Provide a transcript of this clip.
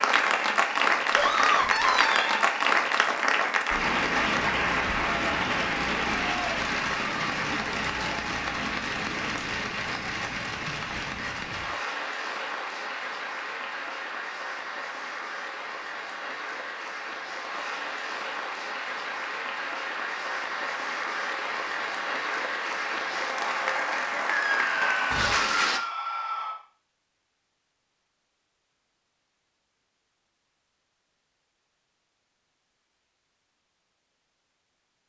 (no speech)